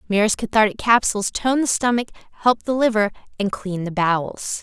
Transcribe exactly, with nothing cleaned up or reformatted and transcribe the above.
Mirror's cathartic capsules tone the stomach, help the liver, and clean the bowels.